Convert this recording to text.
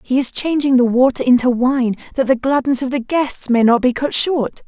He is changing the water into wine, that the gladness of the guests may not be cut short.